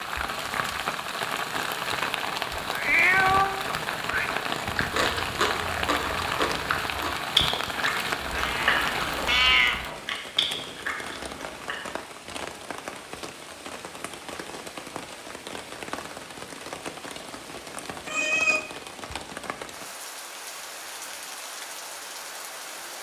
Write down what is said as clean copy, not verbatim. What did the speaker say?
(no speech)